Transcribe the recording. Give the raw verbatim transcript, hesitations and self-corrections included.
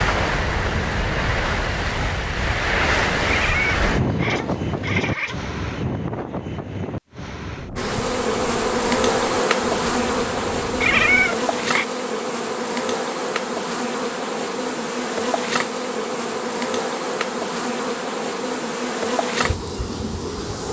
(no speech)